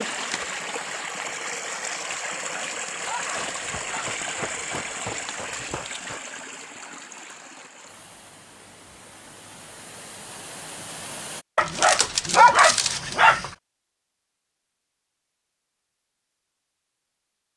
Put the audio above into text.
(no speech)